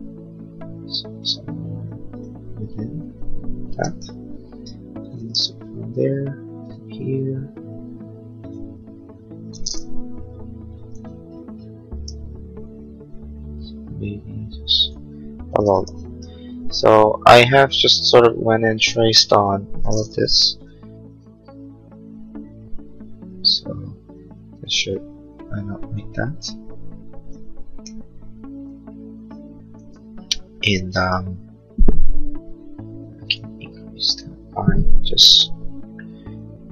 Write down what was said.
So somewhere within that. And so from there to here. So maybe just along. So I have just sort of went and traced on all of this. So it should line up like that. And I can increase that by just